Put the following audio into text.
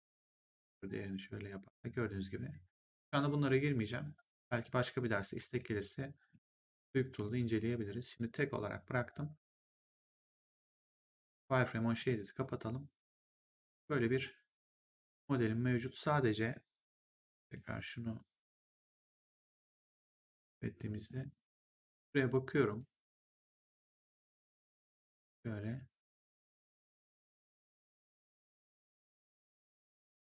Değerini şöyle yaparsak gördüğünüz gibi. Şu anda bunlara girmeyeceğim. Belki başka bir derste istek gelirse Sweep Tool'u inceleyebiliriz. Şimdi tek olarak bıraktım. Wireframe on Shaded'i kapatalım. Böyle bir modelim mevcut. Sadece tekrar şunu ettiğimizde buraya bakıyorum. Böyle.